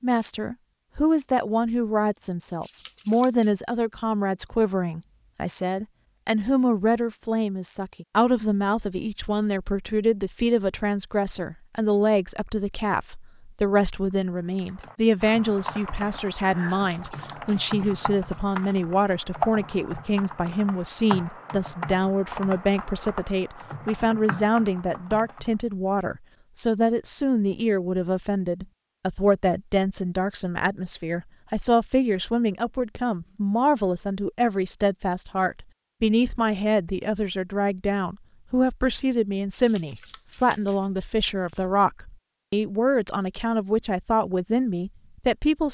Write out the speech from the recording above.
"Master, who is that one who writhes himself more than his other comrades quivering?" I said, "and whom a redder flame is sucking? Out of the mouth of each one there protruded the feet of a transgressor, and the legs up to the calf; the rest within remained. The evangelist you pastors had in mind, when she who sitteth upon many waters to fornicate with kings by him was seen. Thus downward from a bank precipitate we found resounding that dark tinted water, so that it soon the ear would have offended. Athwart that dense and darksome atmosphere I saw a figure swimming upward come, marvellous unto every steadfast heart. Beneath my head the others are dragged down, who have preceded me in simony, flattened along the fissure of the rock. Words on account of which I thought within me that people